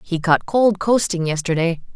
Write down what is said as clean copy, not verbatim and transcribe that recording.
He caught cold coasting yesterday.